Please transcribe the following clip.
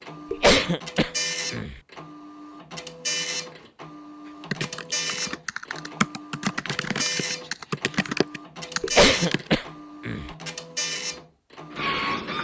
(no speech)